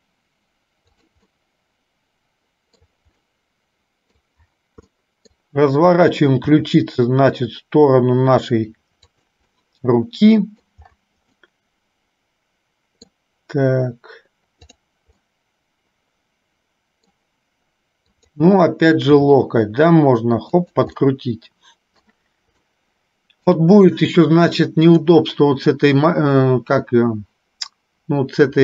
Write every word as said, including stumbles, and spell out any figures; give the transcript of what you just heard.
Разворачиваем ключицы, значит, в сторону нашей руки. Так. Ну, опять же локоть, да, можно, хоп, подкрутить. Вот будет еще, значит, неудобство вот с этой, э, как, ну, вот с этой